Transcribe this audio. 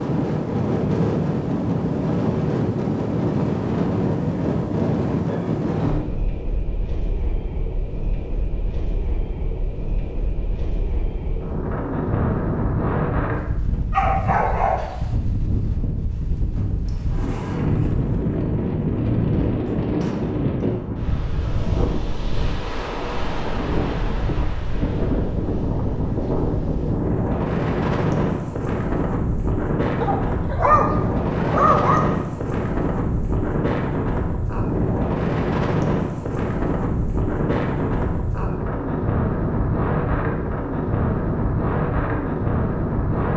(no speech)